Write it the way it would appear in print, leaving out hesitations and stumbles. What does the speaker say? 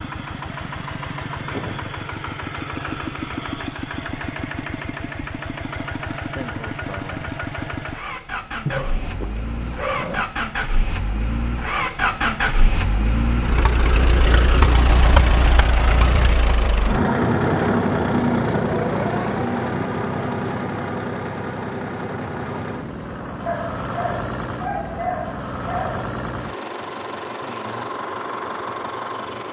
(no speech)